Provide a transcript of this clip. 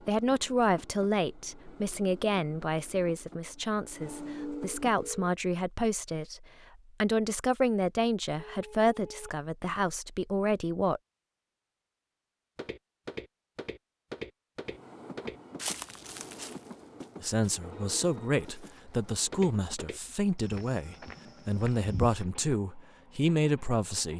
They had not arrived till late, missing again by a series of mischances the scouts Marjorie had posted, and on discovering their danger had further discovered the house to be already watched. The sensor was so great that the schoolmaster fainted away, and when they had brought him to, he made a prophecy